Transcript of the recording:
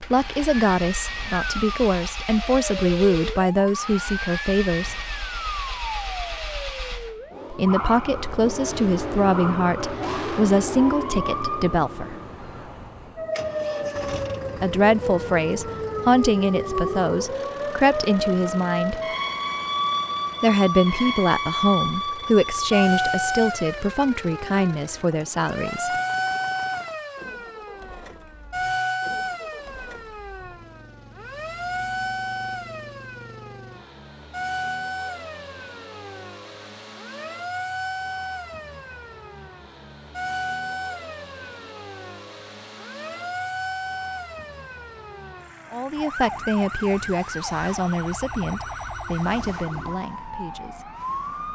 Luck is a goddess, not to be coerced and forcibly wooed by those who seek her favors. In the pocket closest to his throbbing heart was a single ticket to Belfer. A dreadful phrase, haunting in its pathos, crept into his mind. There had been people at the home who exchanged a stilted, perfunctory kindness for their salaries. All the effect they appeared to exercise on their recipient, they might have been blank pages.